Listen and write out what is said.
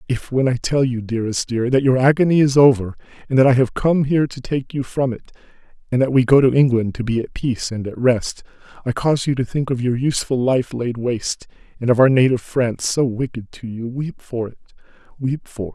If when I tell you, dearest dear, that your agony is over, and that I have come here to take you from it, and that we go to England to be at peace and at rest, I cause you to think of your useful life laid waste, and of our native France so wicked to you, weep for it, weep for